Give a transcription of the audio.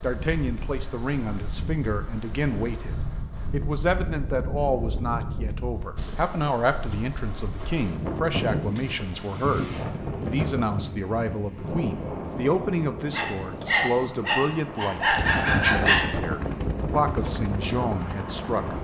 D'Artagnan placed the ring on his finger and again waited. It was evident that all was not yet over. Half an hour after the entrance of the king, fresh acclamations were heard. These announced the arrival of the queen. The opening of this door disclosed a brilliant light, and she disappeared. The clock of St. Jean had struck